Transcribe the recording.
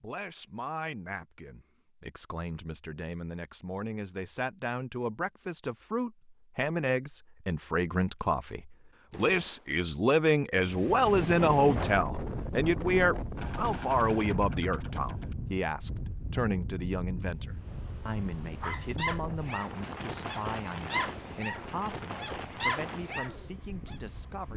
"Bless my napkin!" exclaimed Mr. Damon the next morning, as they sat down to a breakfast of fruit, ham and eggs, and fragrant coffee. "This is living as well as in a hotel, and yet how far are we above the earth, Tom?" he asked, turning to the young inventor. "Diamond makers hidden among the mountains to spy on you, and if possible, prevent me from seeking to discover